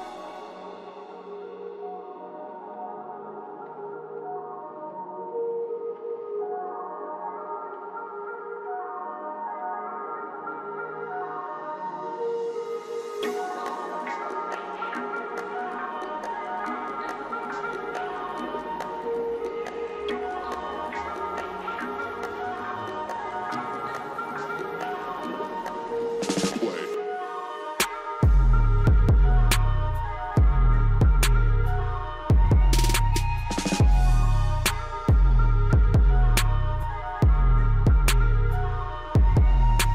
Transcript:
(no speech)